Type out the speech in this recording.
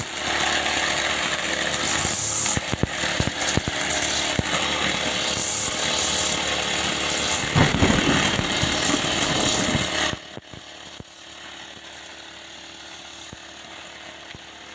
(no speech)